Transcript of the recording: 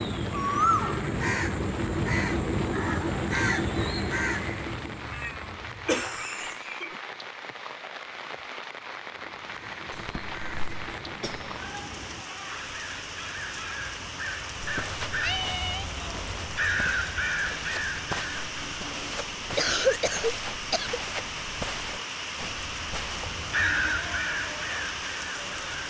(no speech)